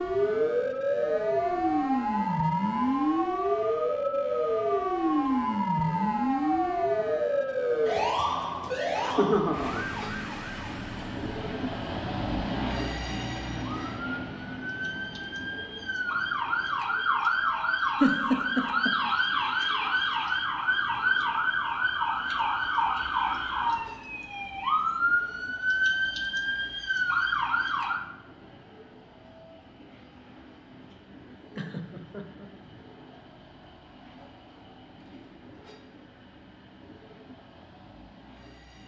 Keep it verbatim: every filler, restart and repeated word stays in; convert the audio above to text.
(no speech)